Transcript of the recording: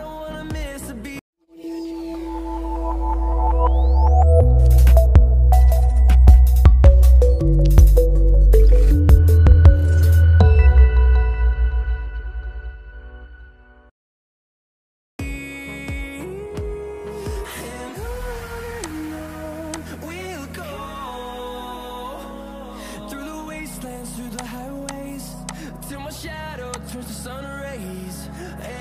Through the highways till my shadow turns to sun rays.